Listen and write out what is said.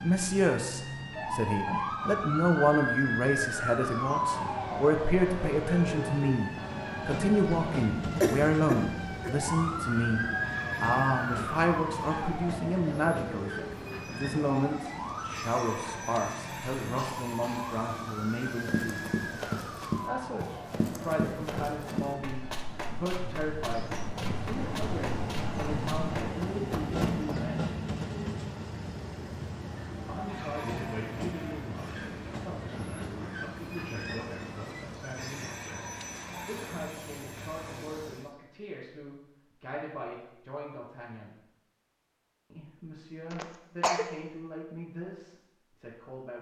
"Messieurs," said he, "let no one of you raise his head as he walks, or appear to pay attention to me. Continue walking. We are alone. Listen to me. Ah, the fireworks are producing a magical effect. At this moment, a shower of sparks held rustling along the branches of the neighboring trees. As such, cried the companion small bee, both terrified, who, guided by it, joined D'Artagnan. "Monsieur, that you came to like me this?" said Colbert.